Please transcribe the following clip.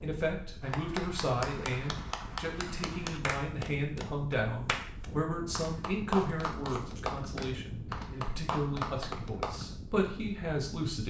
In effect, I moved to her side and, gently taking the hand that hung down, murmured some incoherent words of consolation in a particularly husky voice. "But he has lucidity,"